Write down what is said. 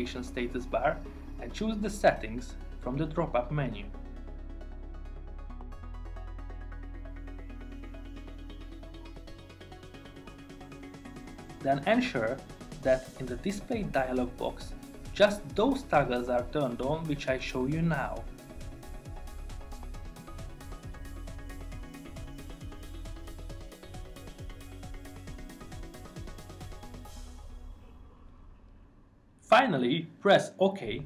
status bar and choose the settings from the drop-up menu. Then ensure that in the display dialog box just those toggles are turned on which I show you now. Finally, press OK